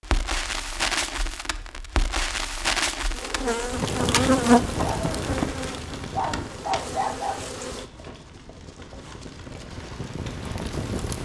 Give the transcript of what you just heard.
(no speech)